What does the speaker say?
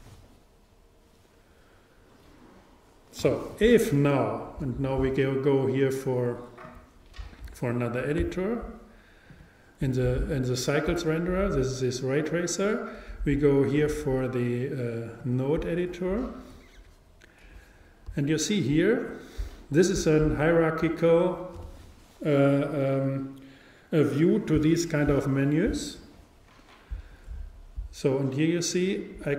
So if now, and now we go here for another editor, in the cycles renderer, this is ray tracer, we go here for the node editor, and you see here, this is a hierarchical a view to these kind of menus. So, and here you see I